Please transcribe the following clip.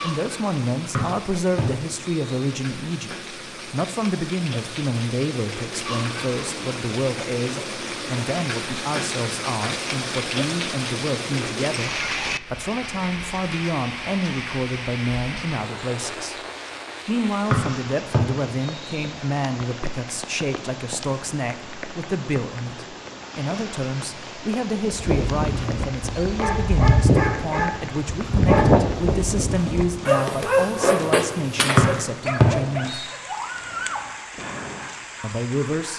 In those monuments are preserved the history of original Egypt, not from the beginning of human endeavor to explain first what the world is, and then what we ourselves are, and what we and the world mean together, but from a time far beyond any recorded by man in other places. Meanwhile, from the depth of the ravine came a man with a pickaxe shaped like a stork's neck, with a bill in it. In other terms, we have the history of writing from its earliest beginnings to the point at which we connect it with the system used now by all civilized nations excepting the Chinese. By rivers,